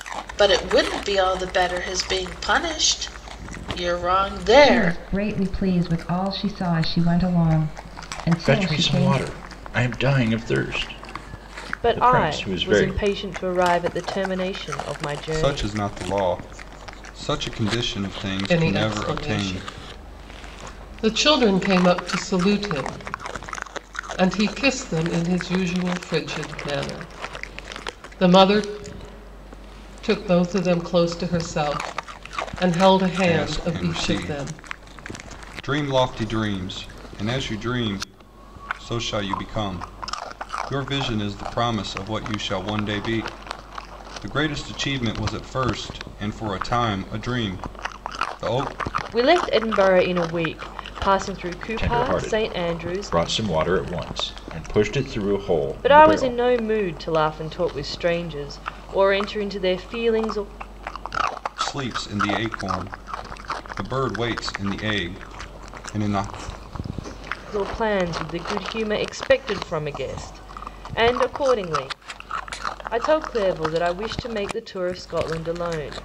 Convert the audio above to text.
But it wouldn't be all the better his being punished. You're wrong there. She was greatly pleased with all she saw as she went along. Fetch me some water. I am dying of thirst. But I was impatient to arrive at the termination of my journey. Such is not the law. Such a condition of things can never obtain. The children came up to salute him, and he kissed them in his usual frigid manner. The mother took both of them close to herself and held a hand of each of them. Dream lofty dreams, and as you dream, so shall you become. Your vision is the promise of what you shall one day be. The greatest achievement was at first, and for a time, a dream. We left Edinburgh in a week, passing through Cooper, St. Andrews, brought some water at once, and pushed it through a hole. But I was in no mood to laugh and talk with strangers, or enter into their feelings or... Sleeps in the acorn. The bird waits in the egg, and in the... or plans with the good humour expected from a guest. And accordingly, I told Clerval that I wished to make the tour of Scotland alone,